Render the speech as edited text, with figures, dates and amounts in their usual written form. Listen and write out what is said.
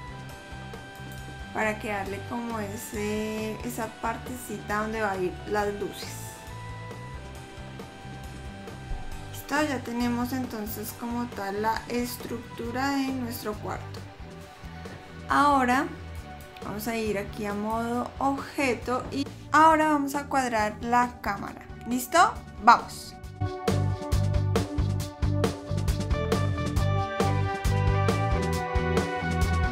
para que darle como esa partecita donde va a ir las luces. Listo, ya tenemos entonces como tal la estructura de nuestro cuarto. Ahora vamos a ir aquí a modo objeto y ahora vamos a cuadrar la cámara. ¿Listo? ¡Vamos!